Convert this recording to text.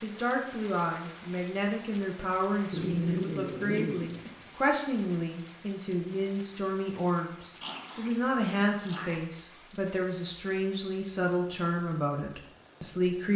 His dark blue eyes, magnetic in their power and sweetness, looked gravely, questioningly into Min's stormy orbs. It was not a handsome face, but there was a strangely subtle charm about it. The sleek